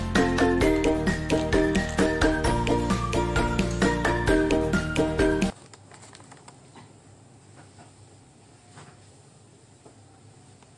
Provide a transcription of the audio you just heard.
(no speech)